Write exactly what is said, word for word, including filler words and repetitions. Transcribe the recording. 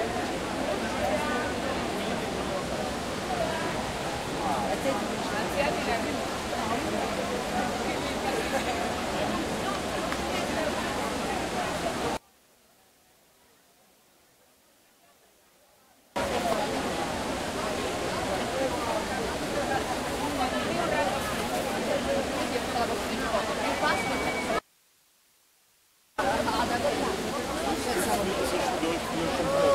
(no speech)